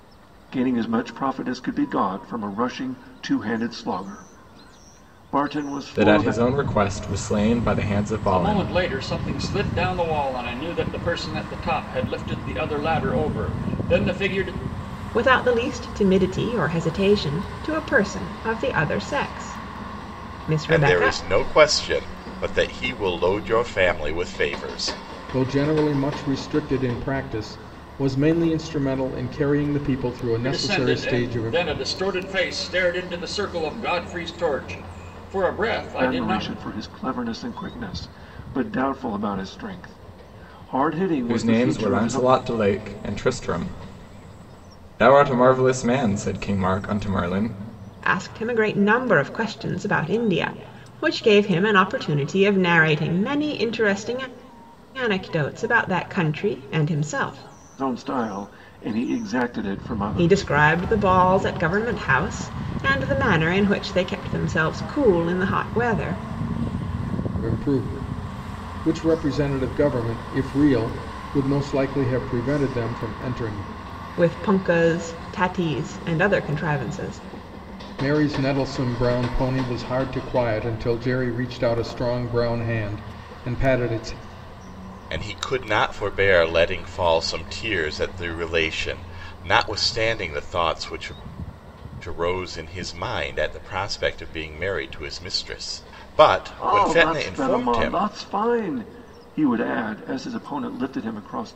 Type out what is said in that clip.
gaining as much profit as could be got from a rushing, two-handed slogger. Barton was that at his own request was slain by the hands of Balin. A moment later, something slid down the wall, and I knew that the person at the top had lifted the other ladder over. Then the figure, without the least timidity or hesitation, to a person of the other sex. Miss Rebecca. And there is no question but that he will load your family with favors. Though generally much restricted in practice, was mainly instrumental in carrying the people through a necessary stage of... Then a distorted face stared into the circle of Godfrey's torch. For a breath, I did not... for his cleverness and quickness, but doubtful about his strength. Hard-hitting whose names were Lancelot de Lake and Tristram. Thou art a marvellous man, said King Mark unto Merlin. Asked him a great number of questions about India, which gave him an opportunity of narrating many interesting anecdotes about that country and himself. His own style, and he exacted it from others. He described the balls at Government House, and the manner in which they kept themselves cool in the hot weather. Improvement. Which representative government, if real, would most likely have prevented them from entering. With punkas, tatties, and other contrivances. Mary's nettlesome brown pony was hard to quiet until Jerry reached out a strong brown hand and patted its... And he could not forbear letting fall some tears at the relation, notwithstanding the thoughts which arose in his mind at the prospect of being married to his mistress. But when Fetnah informed him... That's fine, he would add, as his opponent lifted him across